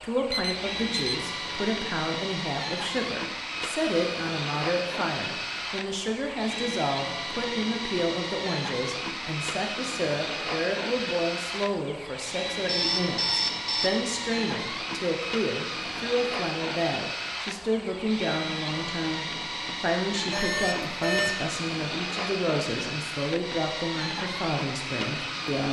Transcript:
To a pint of the juice, put 1.5 pounds of sugar. Set it on a moderate fire. When the sugar has dissolved, put in the peel of the oranges and set the syrup where it will boil slowly for 6 or 8 minutes. Then strain it till clear through a flannel bag. She stood looking down a long time. Finally, she picked out a fine specimen of each of the roses and slowly dropped them on her father's grave.